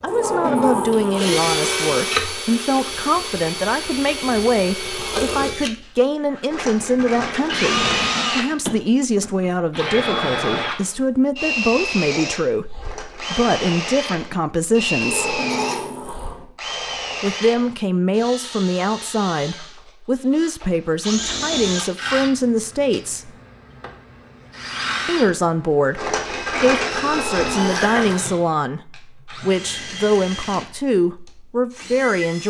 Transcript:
I was not above doing any honest work, and felt confident that I could make my way if I could gain an entrance into that country. Perhaps the easiest way out of the difficulty is to admit that both may be true, but in different compositions. With them came mails from the outside, with newspapers and tidings of friends in the States. Singers on board gave concerts in the dining salon, which, though impromptu, were very enjoyable.